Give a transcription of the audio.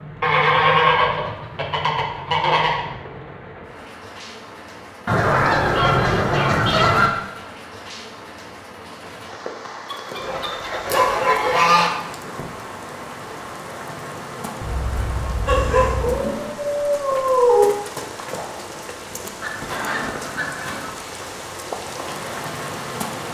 (no speech)